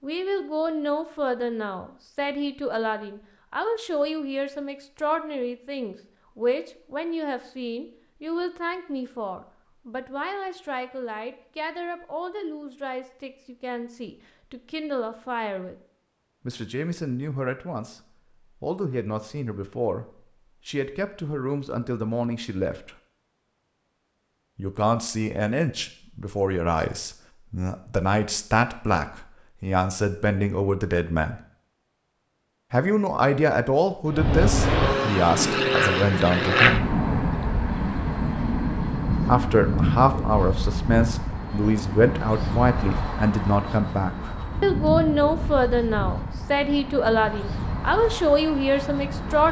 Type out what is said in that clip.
We will go no further now, said he to Aladdin. I will show you here some extraordinary things, which, when you have seen, you will thank me for. But while I strike a light, gather up all the loose dry sticks you can see, to kindle a fire with. Mr. Jamieson knew her at once. Although he had not seen her before, she had kept to her rooms until the morning she left. You can't see an inch before your eyes. The night's that black, he answered, bending over the dead man. Have you no idea at all who did this? He asked as I went down to him. After a half-hour of suspense, Louise went out quietly and did not come back. I will go no further now, said he to Aladdin. I will show you here some extraordinary